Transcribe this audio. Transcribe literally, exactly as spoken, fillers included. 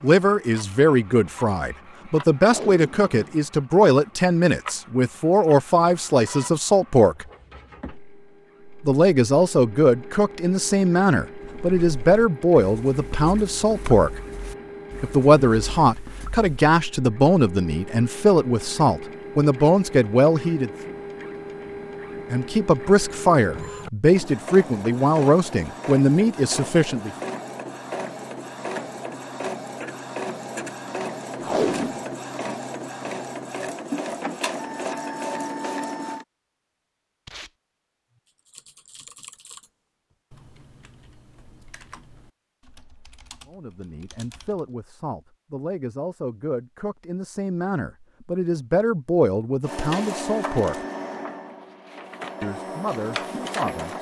Liver is very good fried, but the best way to cook it is to broil it ten minutes with four or five slices of salt pork. The leg is also good cooked in the same manner, but it is better boiled with a pound of salt pork. If the weather is hot, cut a gash to the bone of the meat and fill it with salt. When the bones get well heated, and keep a brisk fire, baste it frequently while roasting. When the meat is sufficiently of the meat and fill it with salt. The leg is also good cooked in the same manner, but it is better boiled with a pound of salt pork. Mother, father,